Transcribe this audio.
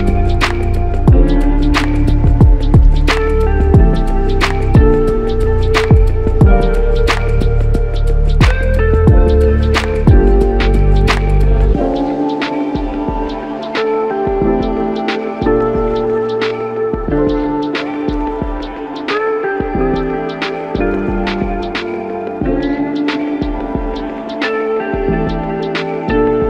(no speech)